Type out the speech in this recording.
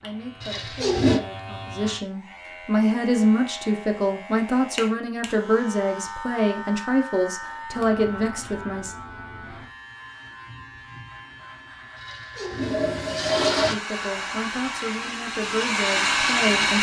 I make but a poor composition. My head is much too fickle. My thoughts are running after birds' eggs, play, and trifles, till I get vexed with myself. My thoughts are running after birds' eggs, play, and